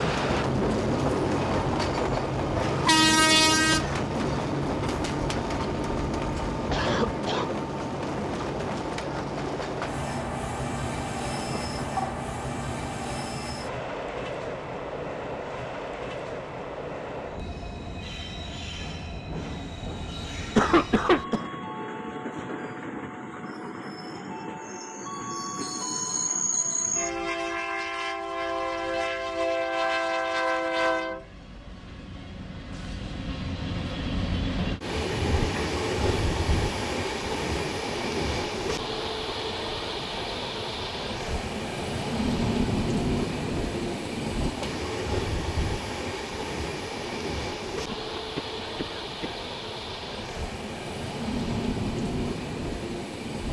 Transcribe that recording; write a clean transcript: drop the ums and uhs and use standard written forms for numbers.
(no speech)